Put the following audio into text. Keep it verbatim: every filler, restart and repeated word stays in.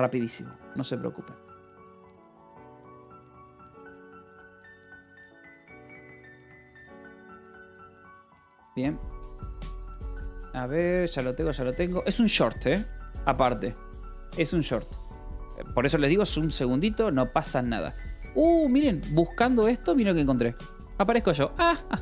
rapidísimo, no se preocupen. Bien. A ver, ya lo tengo, ya lo tengo. Es un short, ¿eh? Aparte. Es un short. Por eso les digo, es un segundito, no pasa nada. Uh, miren, buscando esto, miren lo que encontré. Aparezco yo. Ah, ah,